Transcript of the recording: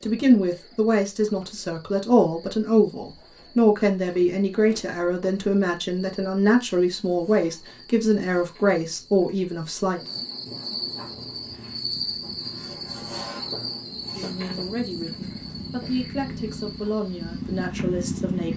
To begin with, the West is not a circle at all, but an oval, nor can there be any greater error than to imagine that an unnaturally small waist gives an air of grace, or even of slight. We have already written, but the eclectics of Bologna, the naturalists of Naples,